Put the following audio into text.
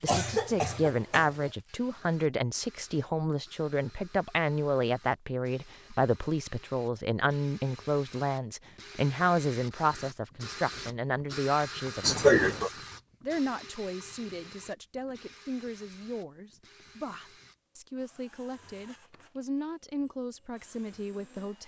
The statistics give an average of 260 homeless children picked up annually at that period by the police patrols in unenclosed lands, in houses in process of construction, and under the arches of the buildings. They're not toys suited to such delicate fingers as yours. Bah! Promiscuously collected was not in close proximity with the hotel.